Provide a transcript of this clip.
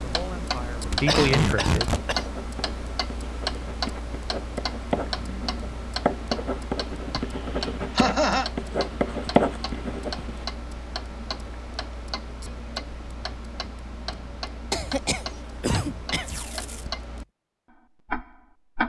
Deeply interested.